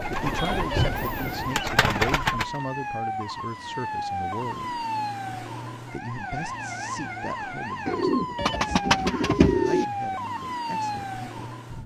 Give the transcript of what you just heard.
If we try to accept that these snakes have been raised from some other part of this Earth's surface in the world, that you had best seek that home of yours.